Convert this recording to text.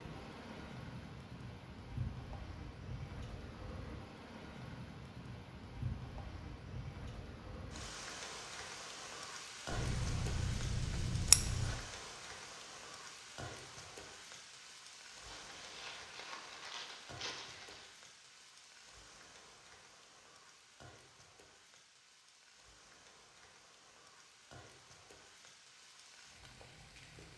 (no speech)